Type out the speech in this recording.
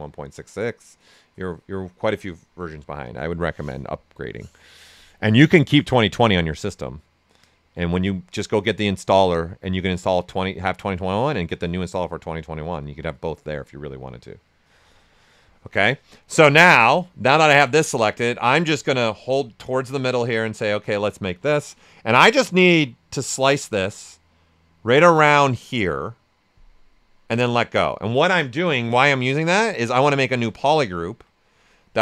1.66, you're quite a few versions behind. I would recommend upgrading. And you can keep 2020 on your system. And when you just go get the installer, and you can install have 2021 and get the new installer for 2021. You could have both there if you really wanted to. Okay, so now that I have this selected, I'm just going to hold towards the middle here and say, okay, let's make this. And I just need to slice this right around here and then let go. And what I'm doing, why I'm using that, is I want to make a new poly group